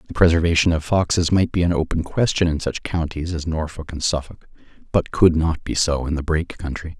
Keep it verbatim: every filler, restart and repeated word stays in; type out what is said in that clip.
The preservation of foxes might be an open question in such counties as Norfolk and Suffolk, but could not be so in the Brake country.